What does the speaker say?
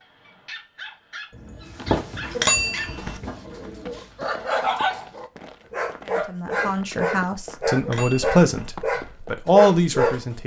From that haunch your house. To avoid is pleasant, but all these representations